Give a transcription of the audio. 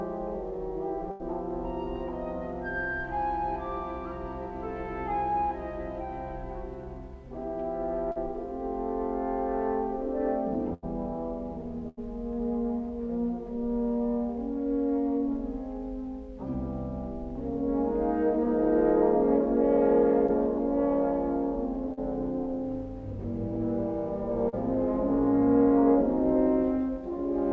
(no speech)